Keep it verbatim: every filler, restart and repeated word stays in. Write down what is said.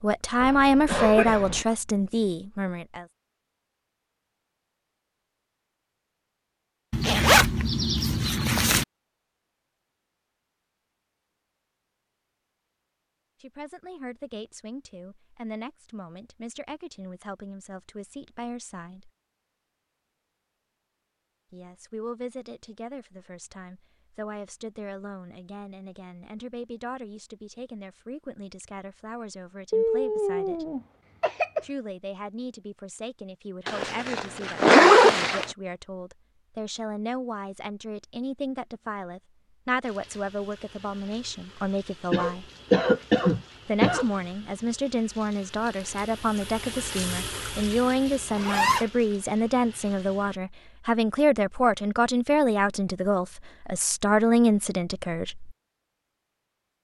What time I am afraid I will trust in thee, murmured Elsa. She presently heard the gate swing to, and the next moment Mister Egerton was helping himself to a seat by her side. Yes, we will visit it together for the first time, though I have stood there alone again and again, and her baby daughter used to be taken there frequently to scatter flowers over it and play beside it. Truly, they had need to be forsaken if he would hope ever to see that which we are told, there shall in no wise enter it anything that defileth, neither whatsoever worketh abomination, or maketh a lie. The next morning, as Mister Dinsmore and his daughter sat upon the deck of the steamer, enjoying the sunlight, the breeze, and the dancing of the water, having cleared their port and gotten fairly out into the Gulf, a startling incident occurred.